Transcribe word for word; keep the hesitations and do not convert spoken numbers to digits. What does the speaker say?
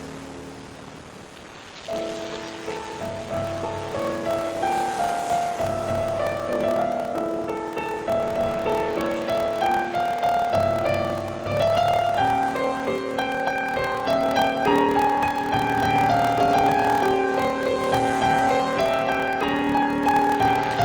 (no speech)